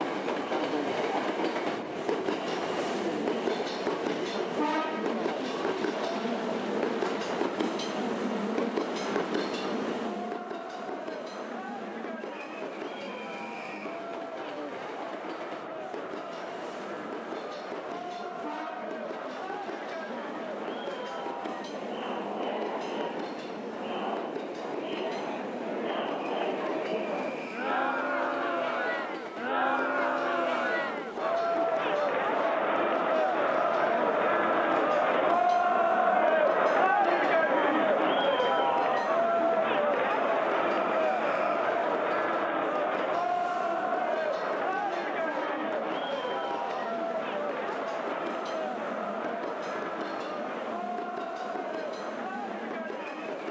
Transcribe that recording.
(no speech)